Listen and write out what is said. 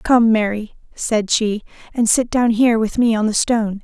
"Come, Mary," said she, "and sit down here with me on the stone."